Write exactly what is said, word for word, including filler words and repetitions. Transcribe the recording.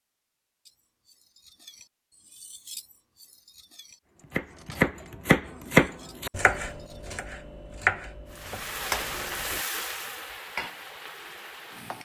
(no speech)